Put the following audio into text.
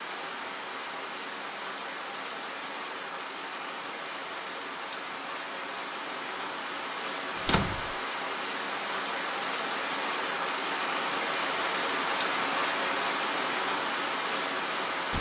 (no speech)